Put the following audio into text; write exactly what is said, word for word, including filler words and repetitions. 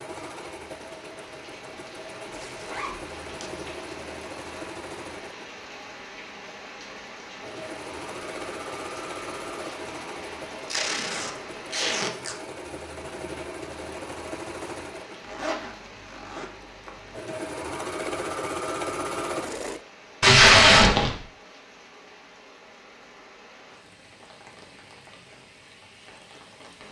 (no speech)